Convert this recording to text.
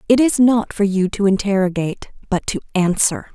It is not for you to interrogate, but to answer.